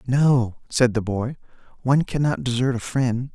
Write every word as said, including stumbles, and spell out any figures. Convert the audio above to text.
"No," said the boy. "One cannot desert a friend."